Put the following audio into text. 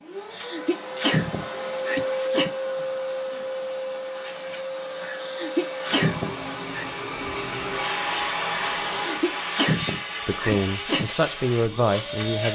The Queen, if such be your advice, and you have